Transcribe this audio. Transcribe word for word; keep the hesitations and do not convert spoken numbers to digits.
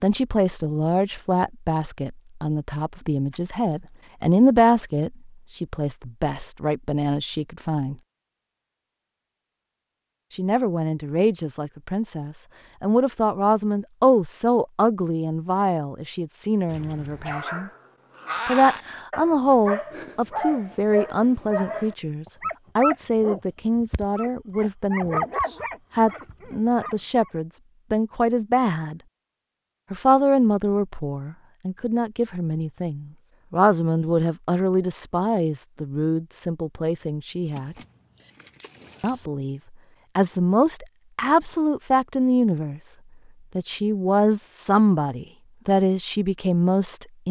Then she placed a large flat basket on the top of the image's head, and in the basket she placed the best ripe bananas she could find. She never went into rages like the princess, and would have thought Rosamond oh so ugly and vile if she had seen her in one of her passions. For that, on the whole, of two very unpleasant creatures, I would say that the king's daughter would have been the worst, had not the shepherds been quite as bad. Her father and mother were poor, and could not give her many things. Rosamond would have utterly despised the rude, simple playthings she had. I not believe, as the most absolute fact in the universe, that she was somebody. That is, she became most